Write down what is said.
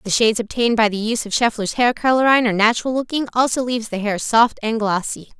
The shades obtained by the use of Scheffler's hair color iron are natural looking, also leaves the hair soft and glossy.